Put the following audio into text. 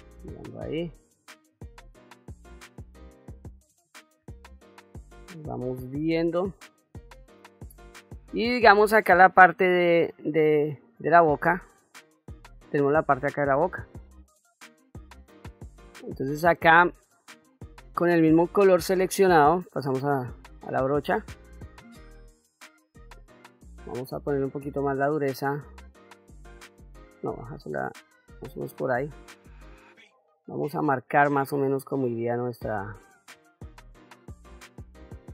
Làm vậy. Vamos viendo. Y digamos acá la parte de la boca. Tenemos la parte acá de la boca. Entonces acá con el mismo color seleccionado pasamos a la brocha. Vamos a poner un poquito más la dureza. No, bajársela más o menos por ahí. Vamos a marcar más o menos como iría nuestra